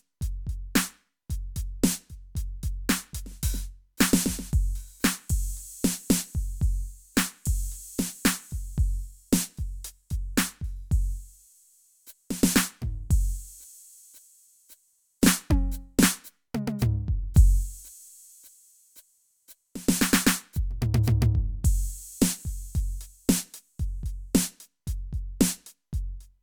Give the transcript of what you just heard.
(no speech)